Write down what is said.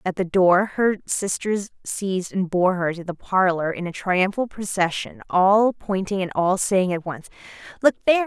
At the door, her sisters seized and bore her to the parlor in a triumphal procession, all pointing and all saying at once, "Look there!